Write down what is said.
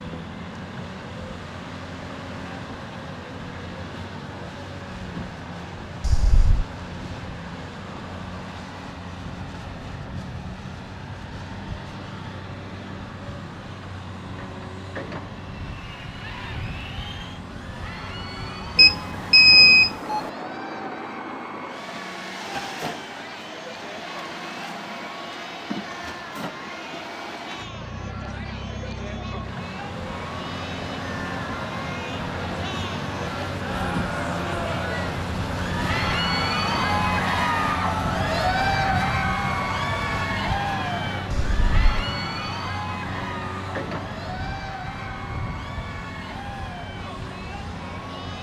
(no speech)